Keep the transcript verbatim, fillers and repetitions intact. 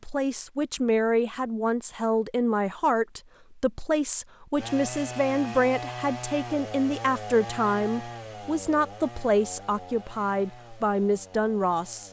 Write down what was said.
place which Mary had once held in my heart, the place which Missus Van Brandt had taken in the after-time, was not the place occupied by Miss Dunross.